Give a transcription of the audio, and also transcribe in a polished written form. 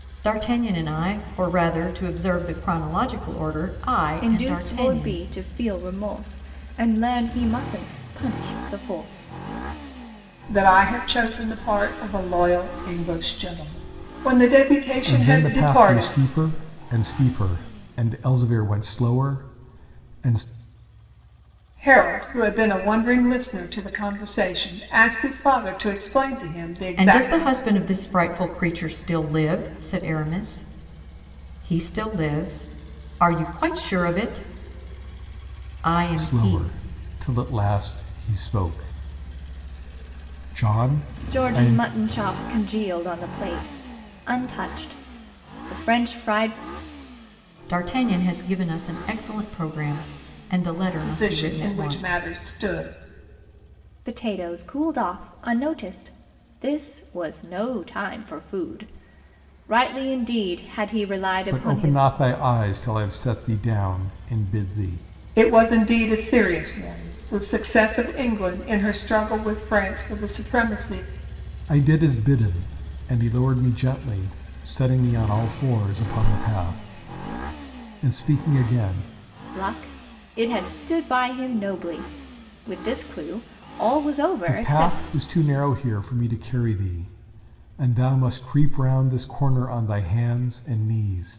D'Artagnan and I, or rather, to observe the chronological order, I and D'Artagnan... Induced Lord B to feel remorse, and learn he mustn't punch the force. That I have chosen the part of a loyal English gentleman. When the deputation had departed... And then the path grew steeper and steeper, and Elzevir went slower, and... Harold, who had been a wondering listener to the conversation, asked his father to explain to him the exact... And does the husband of this frightful creature still live? Said Aramis. He still lives. Are you quite sure of it? I am slower, till at last he spoke. John? George's mutton chop congealed on the plate, untouched. The French fried... D'Artagnan has given us an excellent program, and the letter must be written in which matters stood. Potatoes cooled off, unnoticed. This was no time for food. Rightly indeed had he relied upon his... But open not thy eyes till I have set thee down and bid thee. It was indeed a serious one, the success of England in her struggle with France for the supremacy. I did as bidden, and he lowered me gently, setting me on all fours upon the path. And speaking again... Luck, it had stood by him nobly. With this clue, all was over. The path is too narrow here for me to carry thee, and thou must creep round this corner on thy hands and knees.